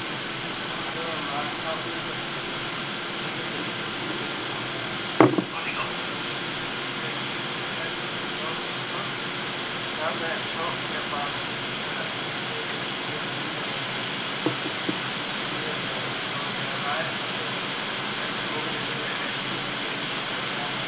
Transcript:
(no speech)